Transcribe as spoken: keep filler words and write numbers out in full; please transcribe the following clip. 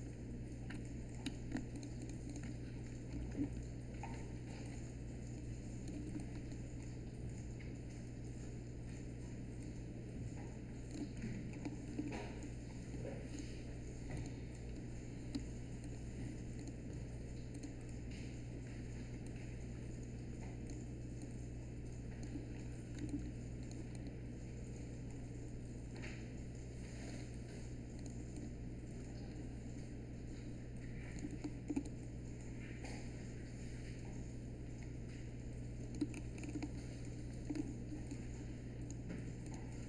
(no speech)